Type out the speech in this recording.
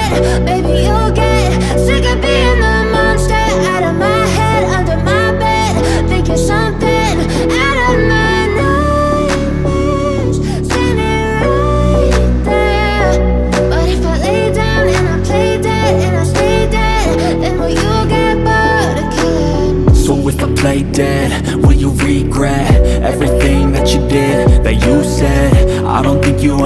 Baby, you'll get sick of being the monster out of my head, under my bed, thinking something out of my nightmares, standing right there. But if I lay down and I play dead and I stay dead, then will you get bored of killing? So if I play dead, will you regret everything that you did, that you said? I don't think you